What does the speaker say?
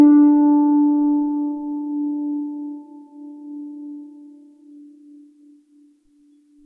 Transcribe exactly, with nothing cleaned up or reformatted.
(no speech)